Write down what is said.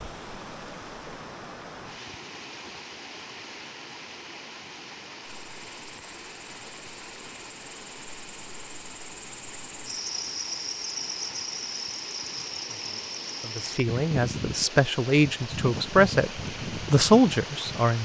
This feeling as the special agents to express it. The soldiers are